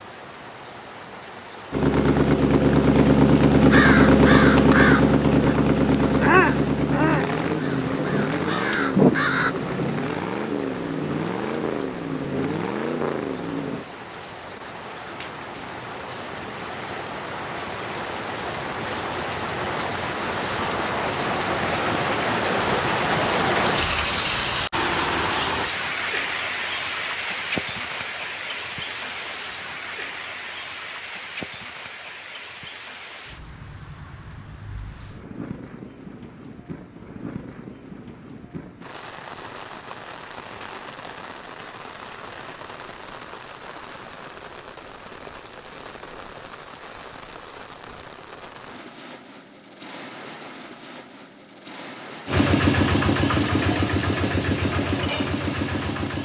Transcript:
(no speech)